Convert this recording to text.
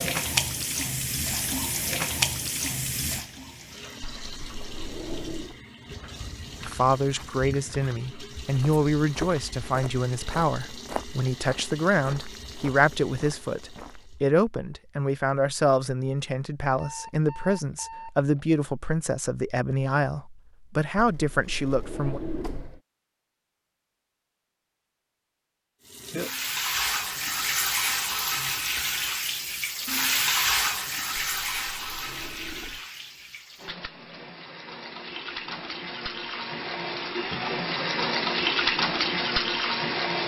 Father's greatest enemy, and he will be rejoiced to find you in his power. When he touched the ground, he rapped it with his foot. It opened, and we found ourselves in the enchanted palace, in the presence of the beautiful princess of the Ebony Isle. But how different she looked from what... Yep.